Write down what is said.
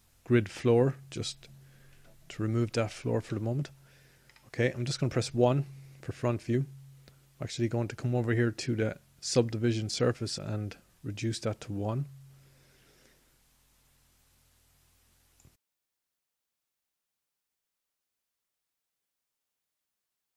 grid floor just to remove that floor for the moment. Okay, I'm just going to press 1 for front view. I'm actually going to come over here to the subdivision surface and reduce that to 1.